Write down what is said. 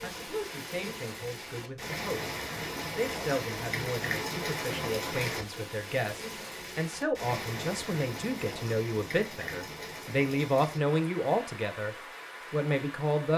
I suppose the same thing holds good with the host. They seldom have more than a superficial acquaintance with their guests, and so often just when they do get to know you a bit better, they leave off knowing you altogether. What may be called the